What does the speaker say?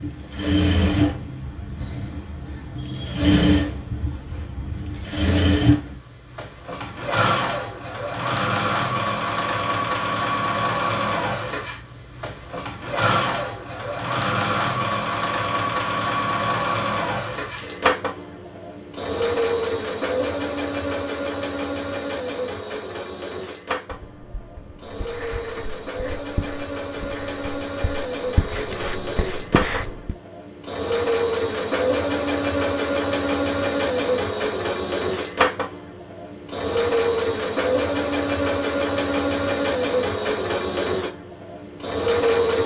(no speech)